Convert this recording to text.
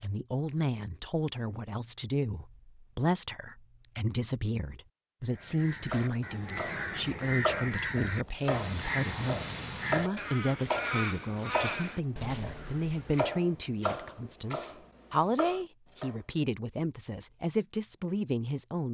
and the old man told her what else to do, blessed her, and disappeared. But it seems to be my duty, she urged from between her pale and parted lips. You must endeavor to train the girls to something better than they have been trained to yet, Constance. Holiday? He repeated with emphasis, as if disbelieving his own